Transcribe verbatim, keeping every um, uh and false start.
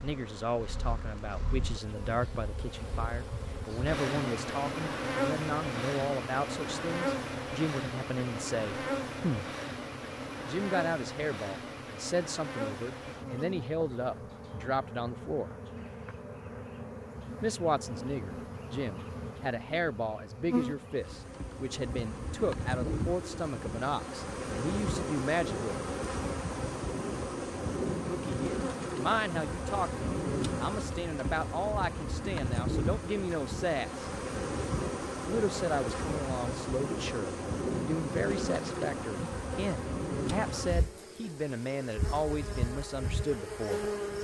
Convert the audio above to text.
Niggers is always talking about witches in the dark by the kitchen fire, but whenever one was talking or letting on to know all about such things, Jim would happen in and say, hmm. Jim got out his hairball and said something over it, and then he held it up and dropped it on the floor. Miss Watson's nigger, Jim, had a hairball as big as your fist, which had been took out of the fourth stomach of an ox, and he used to do magic with it. Looky here, mind how you talk to me. I'm a standing about all I can stand now, so don't give me no sass. The widow said I was coming along slow but sure, and doing very satisfactory. And Hap said he'd been a man that had always been misunderstood before.